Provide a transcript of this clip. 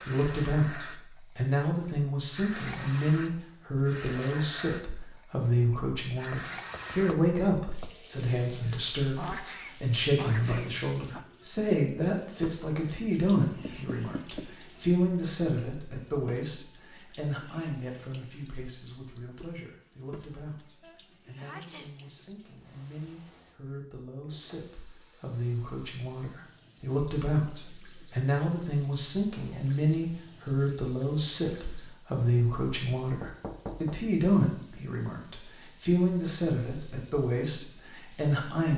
looked about, and now the thing was sinking, and many heard the low sip of the encroaching water. "Here, wake up," said Hansen, disturbed, and shaking him by the shoulder. "Say, that fits like a tea, don't it?" he remarked, feeling the set of it at the waist, and eyeing it from a few paces with real pleasure. They looked about, and now the thing was sinking, and many heard the low sip of the encroaching water. They looked about, and now the thing was sinking, and many heard the low sip of the encroaching water. "A tea, don't it?" he remarked, feeling the set of it at the waist, and eyeing